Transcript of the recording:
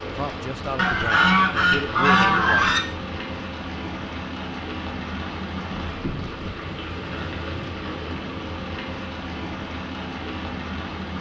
Caught just out of the ground. They hit it good on the right.